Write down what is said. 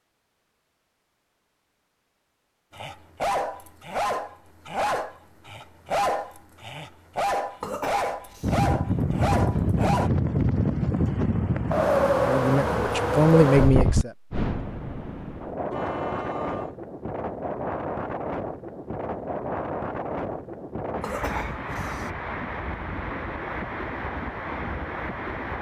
Which formally made me accept.